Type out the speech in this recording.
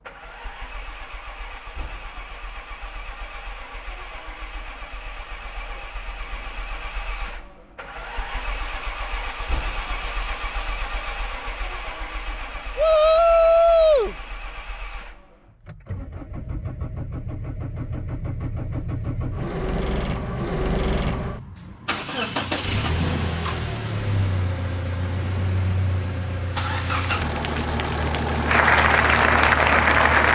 (no speech)